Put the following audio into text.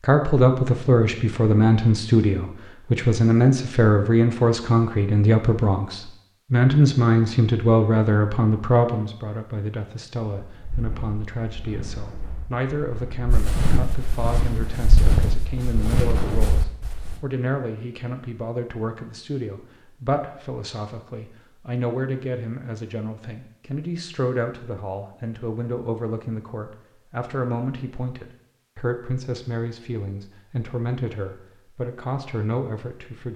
car pulled up with a flourish before the Manton's studio, which was an immense affair of reinforced concrete in the Upper Bronx. Manton's mind seemed to dwell rather upon the problems brought up by the death of Stella than upon the tragedy itself. Neither of the cameramen caught the fog in their tensor because it came in the middle of the rolls. Ordinarily, he cannot be bothered to work at the studio, but, philosophically, I know where to get him as a general thing. Kennedy strode out to the hall and to a window overlooking the court. After a moment he pointed. It hurt Princess Mary's feelings and tormented her, but it cost her no effort to forgive.